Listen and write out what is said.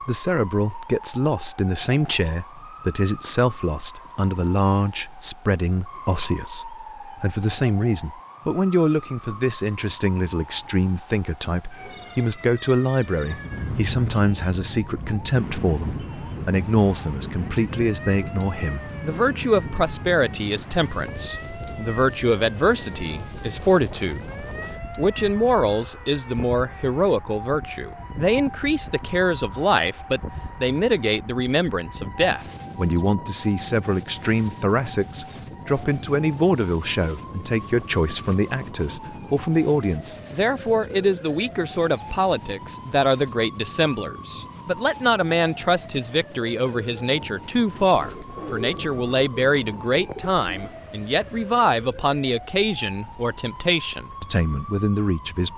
The cerebral gets lost in the same chair that is itself lost under the large, spreading osseous, and for the same reason. But when you're looking for this interesting little extreme thinker type, you must go to a library. He sometimes has a secret contempt for them, and ignores them as completely as they ignore him. The virtue of prosperity is temperance. The virtue of adversity is fortitude. Which in morals is the more heroical virtue? They increase the cares of life, but they mitigate the remembrance of death. When you want to see several extreme thoracics, drop into any vaudeville show and take your choice from the actors or from the audience. Therefore, it is the weaker sort of politics that are the great dissemblers. But let not a man trust his victory over his nature too far, for nature will lay buried a great time and yet revive upon the occasion or temptation. Entertainment within the reach of his